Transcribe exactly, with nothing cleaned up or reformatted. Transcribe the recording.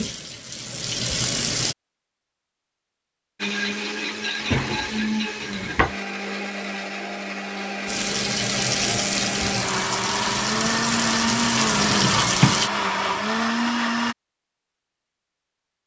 (no speech)